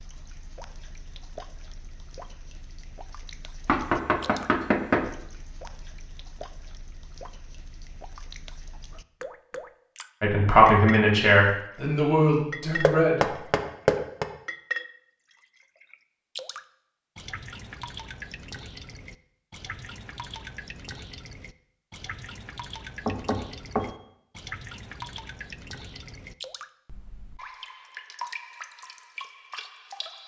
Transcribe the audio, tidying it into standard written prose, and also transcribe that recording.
And propping him in a chair. Then the world turned red.